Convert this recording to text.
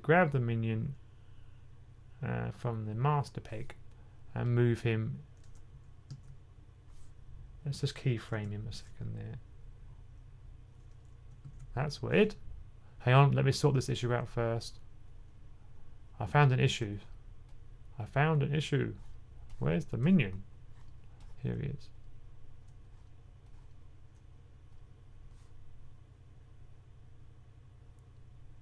grab the minion from the master peg and move him. Let's just keyframe him a second there. That's weird. Hang on, let me sort this issue out first. I found an issue. Where's the minion? Here he is.